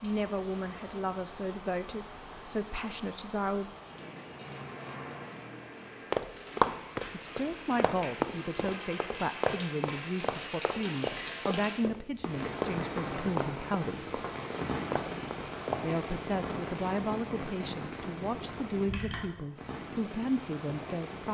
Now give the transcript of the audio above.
Never woman had lover so devoted, so passionate as I would. It stirs my gall to see the toad-faced quack fingering the greasy quatrini or bagging a pigeon in exchange for spoons and powders. They are possessed with a diabolical patience to watch the doings of people who fancy themselves